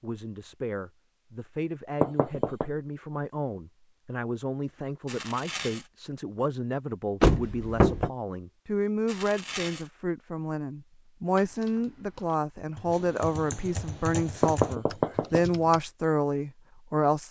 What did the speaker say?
was in despair. The fate of Agnew had prepared me for my own, and I was only thankful that my fate, since it was inevitable, would be less appalling. To remove red stains of fruit from linen. Moisten the cloth and hold it over a piece of burning sulphur, then wash thoroughly, or else